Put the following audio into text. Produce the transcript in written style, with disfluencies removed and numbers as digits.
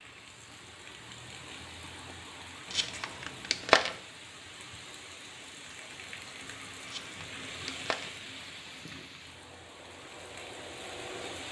(no speech)